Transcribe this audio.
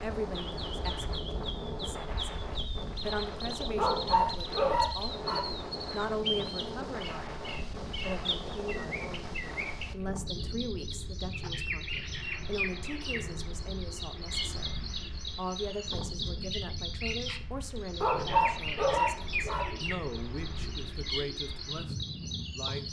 Everybody knows excellent job, said Exit, that on the preservation project it's all part, not only of recovering our empire, but of maintaining our own people. In less than 3 weeks, the duchy was conquered. In only 2 cases was any assault necessary. All the other places were given up by traders or surrendered without showing resistance. Know which is the greatest blessing, life